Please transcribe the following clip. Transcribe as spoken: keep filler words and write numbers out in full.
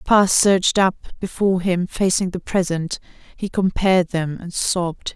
Past surged up before him, facing the present. He compared them and sobbed.